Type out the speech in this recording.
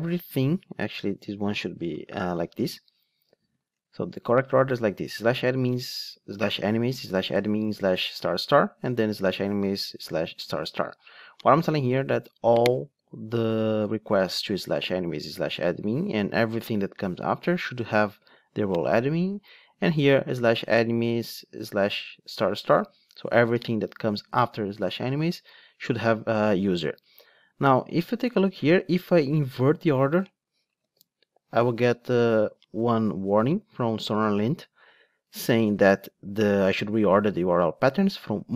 everything. Actually, this one should be like this. So the correct order is like this: /admins, /enemies, /admin, /**, and then /enemies, /**. What I'm telling here that all the requests to /enemies, /admin, and everything that comes after should have the role admin, and here /enemies, /**. So everything that comes after /enemies should have a user. Now, if you take a look here, if I invert the order, I will get one warning from SonarLint saying that I should reorder the URL patterns from